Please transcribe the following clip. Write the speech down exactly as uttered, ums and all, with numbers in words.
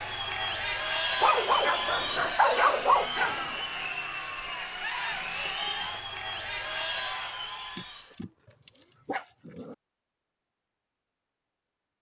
(no speech)